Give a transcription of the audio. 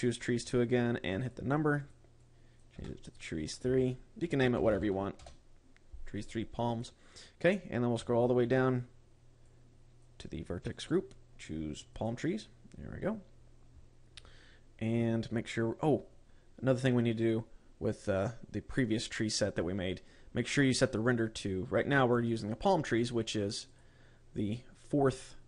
choose trees 2 again and hit the number. Change it to trees 3. You can name it whatever you want. Trees 3 palms. Okay, and then we'll scroll all the way down to the vertex group. Choose palm trees. There we go. And make sure, another thing we need to do with the previous tree set that we made, make sure you set the render to, right now we're using the palm trees, which is the 4th